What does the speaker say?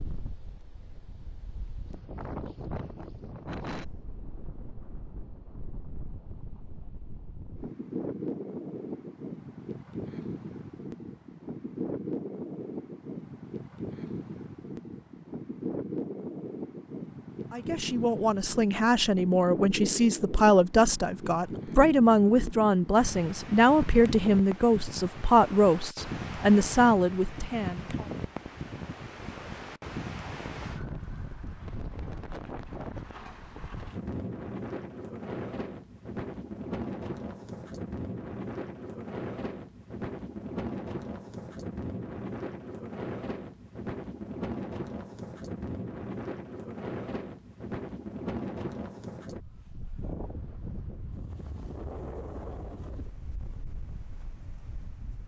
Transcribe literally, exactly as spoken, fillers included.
I guess she won't want to sling hash any more when she sees the pile of dust I've got." Bright among withdrawn blessings now appeared to him the ghosts of pot roasts, and the salad with tan